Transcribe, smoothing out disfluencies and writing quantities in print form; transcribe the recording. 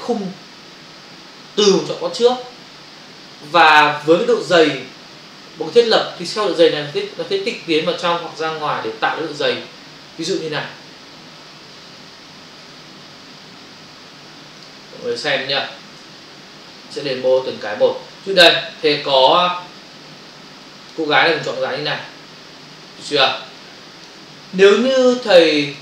khung từ chọn con trước, và với cái độ dày một thiết lập thì theo độ dày này nó sẽ tích tiến vào trong hoặc ra ngoài để tạo cái độ dày. Ví dụ như này, mọi người xem nhá, sẽ demo từng cái một. Trước đây thì có cô gái này mình chọn gái như này, được chưa? Nếu như thầy